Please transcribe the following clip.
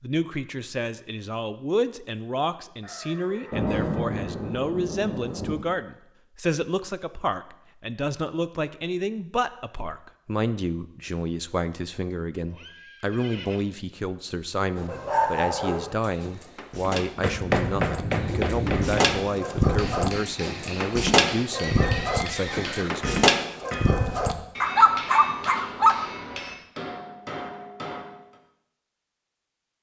The new creature says it is all woods and rocks and scenery and therefore has no resemblance to a garden. It says it looks like a park and does not look like anything but a park. Mind you, Julius wagged his finger again. I really believe he killed Sir Simon, but as he is dying, why, I shall do nothing. I could help him back to life with careful nursing, and I wish to do so, since I think there is good.